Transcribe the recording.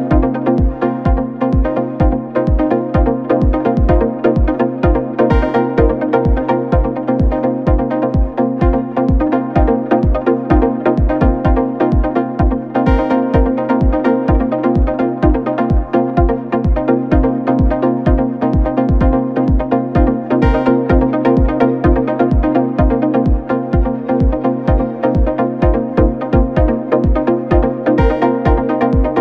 (no speech)